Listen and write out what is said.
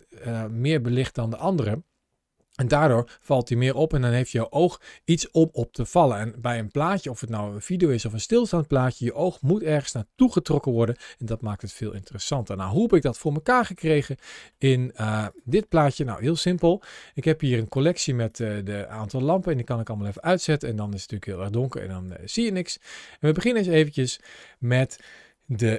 meer belicht dan de andere. En daardoor valt hij meer op en dan heeft je oog iets om op te vallen. En bij een plaatje, of het nou een video is of een stilstaand plaatje, je oog moet ergens naartoe getrokken worden. En dat maakt het veel interessanter. Nou, hoe heb ik dat voor elkaar gekregen in dit plaatje? Nou, heel simpel. Ik heb hier een collectie met de aantal lampen en die kan ik allemaal even uitzetten. En dan is het natuurlijk heel erg donker en dan zie je niks. En we beginnen eens eventjes met de